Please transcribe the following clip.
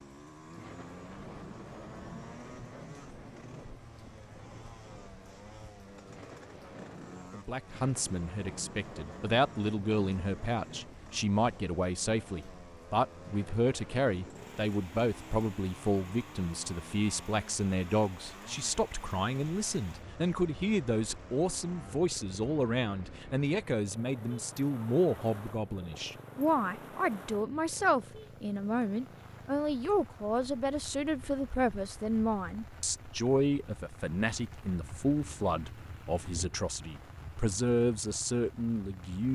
The Black Huntsman had expected. Without the little girl in her pouch, she might get away safely. But with her to carry, they would both probably fall victims to the fierce blacks and their dogs. She stopped crying and listened, and could hear those awesome voices all around, and the echoes made them still more hobgoblinish. Why, I'd do it myself, in a moment, only your claws are better suited for the purpose than mine. Joy of a fanatic in the full flood of his atrocity preserves a certain